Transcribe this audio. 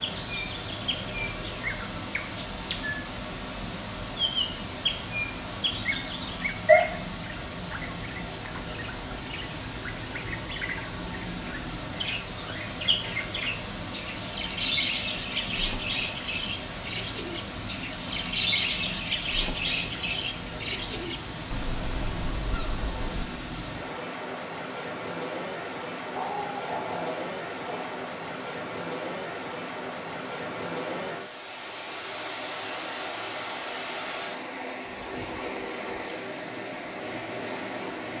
(no speech)